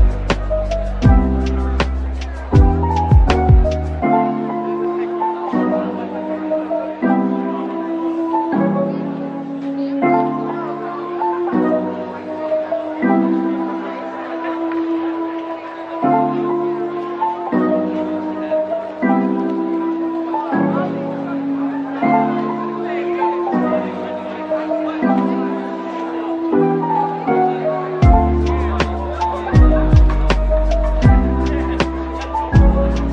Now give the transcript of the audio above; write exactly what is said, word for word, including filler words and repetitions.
(no speech)